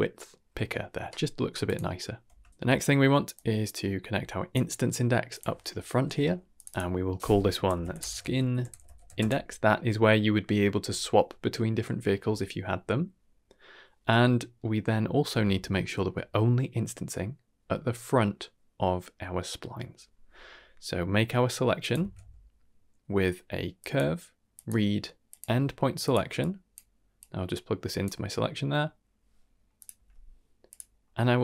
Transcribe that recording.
width picker there, just looks a bit nicer. The next thing we want is to connect our instance index up to the front here, and we will call this one skin index. That is where you would be able to swap between different vehicles if you had them. And we then also need to make sure that we're only instancing at the front of our splines. So make our selection with a curve, read, endpoint selection. I'll just plug this into my selection there. And I will